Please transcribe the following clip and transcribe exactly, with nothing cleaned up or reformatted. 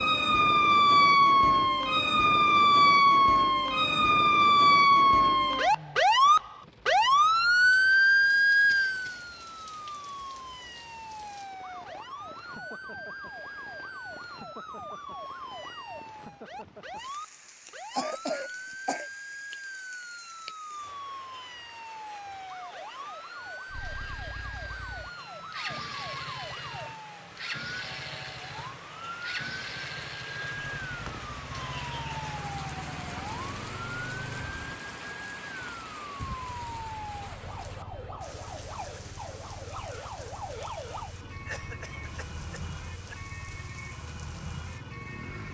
(no speech)